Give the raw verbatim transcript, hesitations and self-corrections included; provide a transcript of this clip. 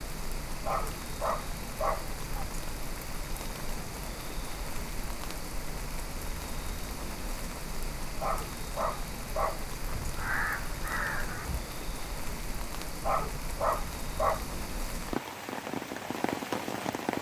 (no speech)